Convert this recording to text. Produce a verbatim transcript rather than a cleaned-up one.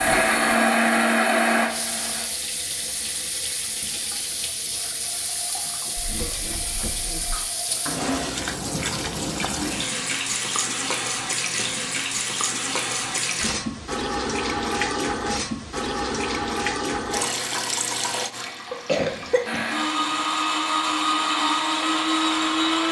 (no speech)